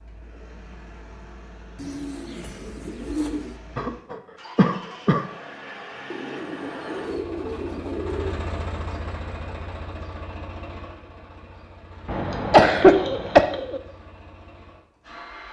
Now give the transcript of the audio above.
(no speech)